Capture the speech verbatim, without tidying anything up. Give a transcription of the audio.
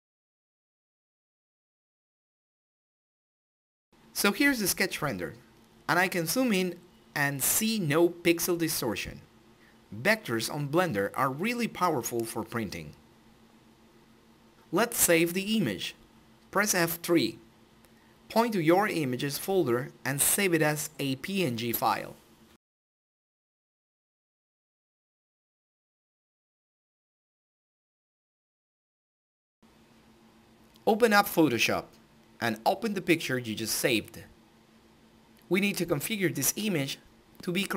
So here's the sketch render, and I can zoom in and see no pixel distortion. Vectors on Blender are really powerful for printing. Let's save the image. Press F three. Point to your images folder and save it as a P N G file. Open up Photoshop and open the picture you just saved. We need to configure this image to be